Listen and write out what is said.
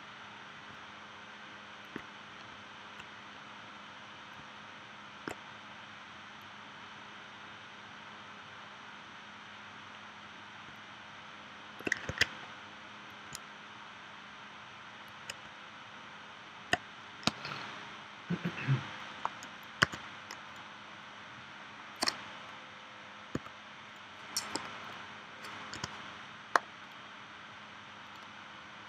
(no speech)